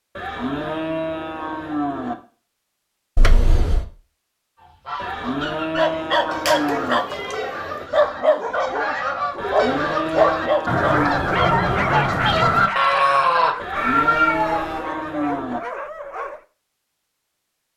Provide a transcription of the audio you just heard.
(no speech)